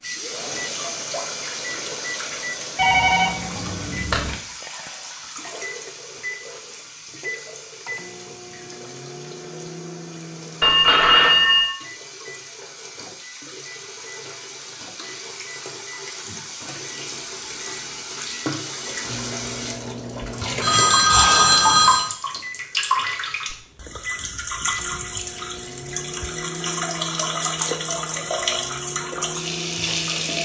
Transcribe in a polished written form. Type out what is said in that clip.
(no speech)